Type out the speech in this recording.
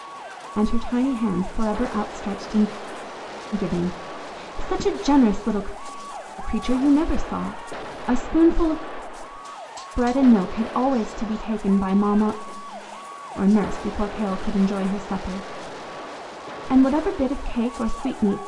and her tiny hands forever outstretched in giving. Such a generous little creature you never saw. A spoonful of bread and milk had always to be taken by Mamma or Nurse before Carol could enjoy her supper, and whatever bit of cake or sweetmeats